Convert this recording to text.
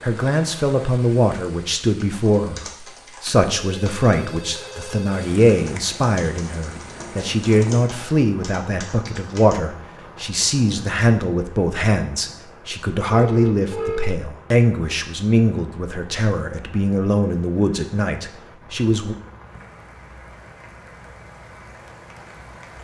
Her glance fell upon the water which stood before her. Such was the fright which the Thénardier inspired in her, that she dared not flee without that bucket of water. She seized the handle with both hands. She could hardly lift the pail. Anguish was mingled with her terror at being alone in the woods at night. She was